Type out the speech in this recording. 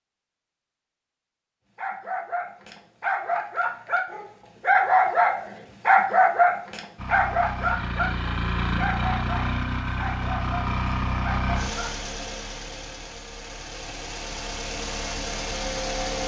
(no speech)